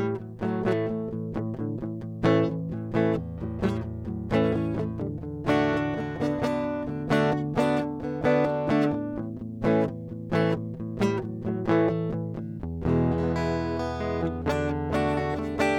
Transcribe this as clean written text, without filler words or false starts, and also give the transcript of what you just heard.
(no speech)